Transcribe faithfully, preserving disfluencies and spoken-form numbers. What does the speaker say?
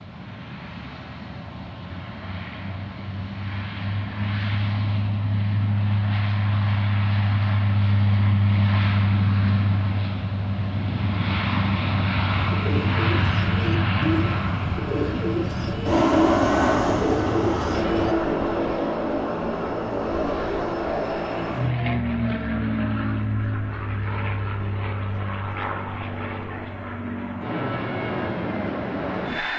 (no speech)